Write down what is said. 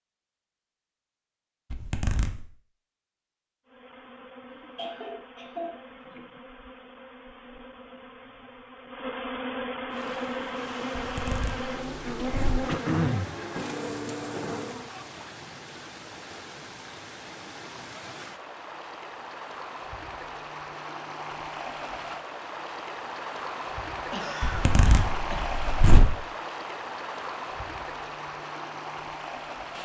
(no speech)